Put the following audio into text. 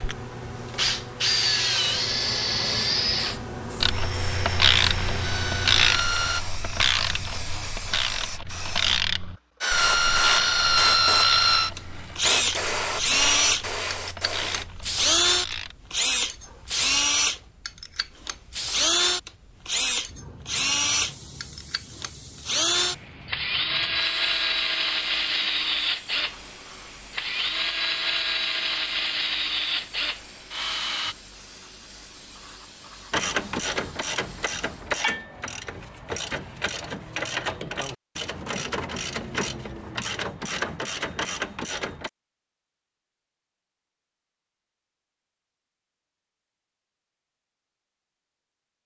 (no speech)